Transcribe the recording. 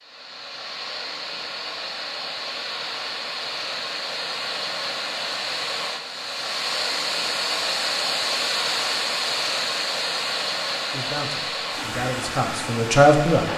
Guidance comes from the child of God.